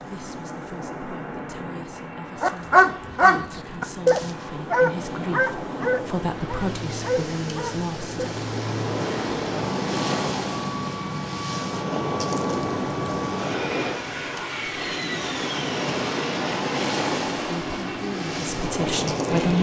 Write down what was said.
This was the first home that Taliesin ever saw, only to console Elphin in his grief for that the produce of the womb was lost. To repent warmly his petition, whether